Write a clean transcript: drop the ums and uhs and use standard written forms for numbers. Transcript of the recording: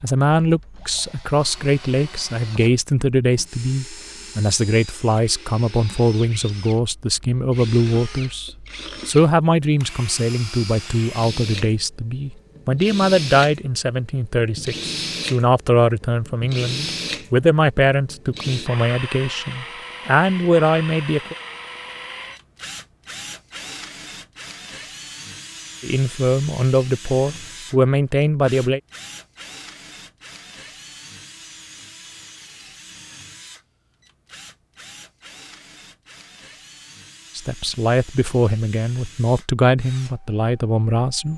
As a man looks across great lakes, I have gazed into the days to be, and as the great flies come upon 4 wings of ghost to skim over blue waters, so have my dreams come sailing 2 by 2 out of the days to be. My dear mother died in 1736, soon after our return from England, whither my parents took me for my education, and where I made the infirm and of the poor, who were maintained by the oblate. Steps lieth before him again, with naught to guide him but the light of Omrazu.